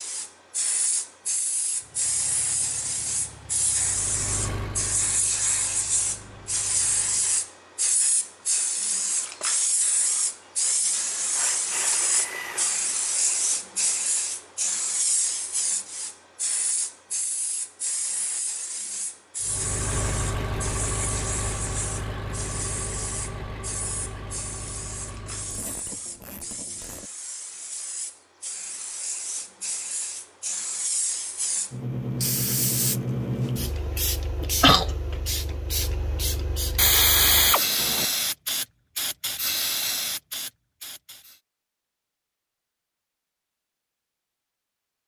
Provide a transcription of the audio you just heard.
(no speech)